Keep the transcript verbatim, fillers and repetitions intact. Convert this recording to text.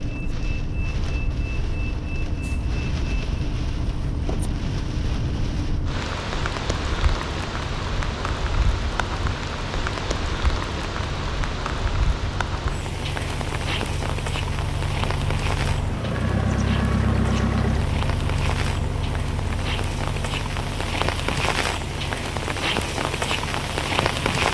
(no speech)